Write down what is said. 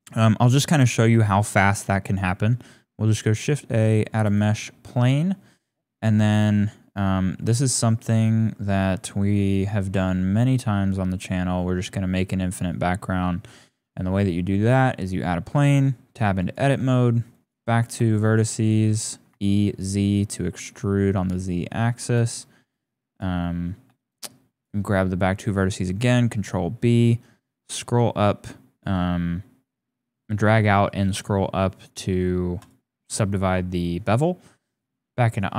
I'll just kind of show you how fast that can happen. We'll just go Shift A, add a mesh plane. And then this is something that we have done many times on the channel. We're just going to make an infinite background. And the way that you do that is you add a plane, tab into edit mode, back to vertices, E, Z to extrude on the Z axis. Grab the back two vertices again, Control B, scroll up, drag out and scroll up to subdivide the bevel. Back into